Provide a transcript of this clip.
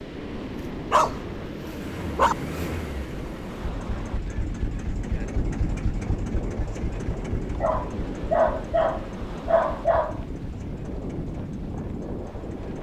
(no speech)